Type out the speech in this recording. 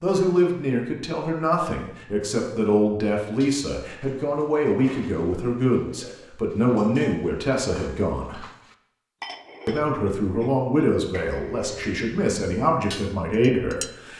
Those who lived near could tell her nothing, except that old deaf Lisa had gone away a week ago with her goods, but no one knew where Tessa had gone. About her through her long widow's veil, lest she should miss any object that might aid her.